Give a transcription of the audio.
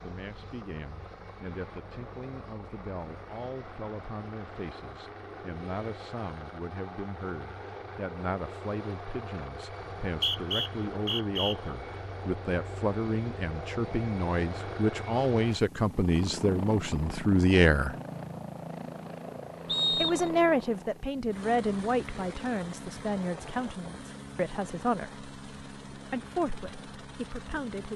The Mass began, and at the tinkling of the bell all fell upon their faces, and not a sound would have been heard, had not a flight of pigeons passed directly over the altar, with that fluttering and chirping noise which always accompanies their motion through the air. It was a narrative that painted red and white by turns the Spaniard's countenance. It has his honor. And forthwith he propounded his